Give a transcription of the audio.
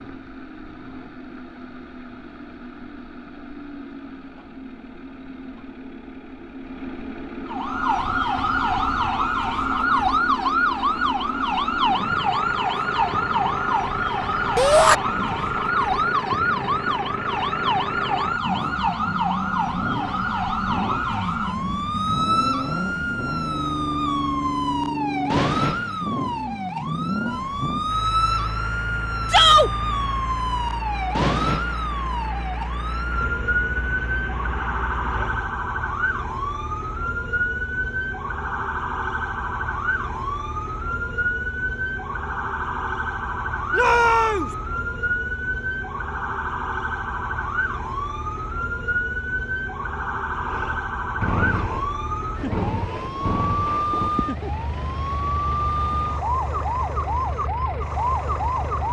(no speech)